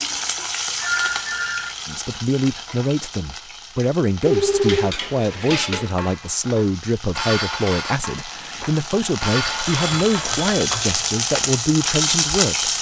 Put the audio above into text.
but merely narrate them. Wherever in ghosts we have quiet voices that are like the slow drip of hydrochloric acid, in the photoplay we have no quiet gestures that will do trenchant work.